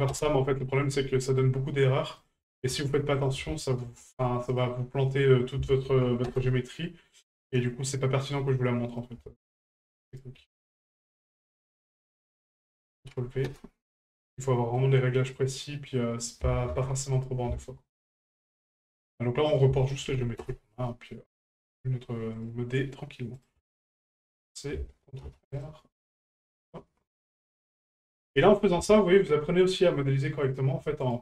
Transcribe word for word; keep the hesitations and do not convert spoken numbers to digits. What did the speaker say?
faire ça, mais en fait, le problème, c'est que ça donne beaucoup d'erreurs. Et si vous ne faites pas attention, ça, vous, enfin, ça va vous planter euh, toute votre, euh, votre géométrie. Et du coup, c'est pas pertinent que je vous la montre, en fait. contrôle V. Il faut avoir vraiment des réglages précis, puis euh, c'est pas, pas forcément trop bon des fois. Donc là, on reporte juste la géométrie qu'on a, puis euh, notre modé tranquillement. C'est contrôle R. Et là, en faisant ça, vous voyez, vous apprenez aussi à modéliser correctement en fait en